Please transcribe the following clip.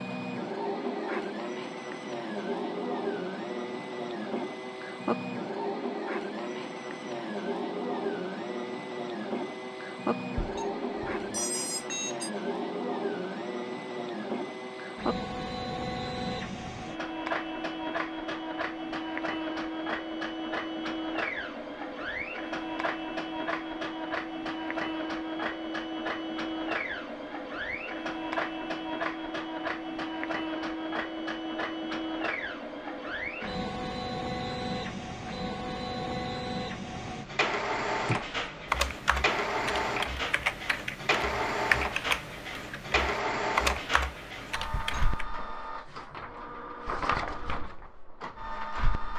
(no speech)